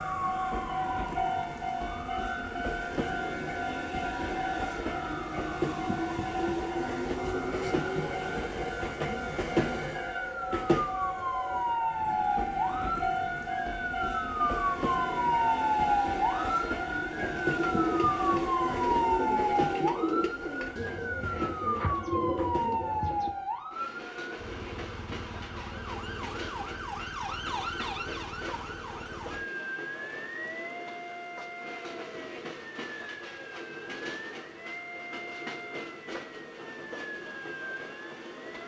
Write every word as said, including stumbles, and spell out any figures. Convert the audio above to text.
(no speech)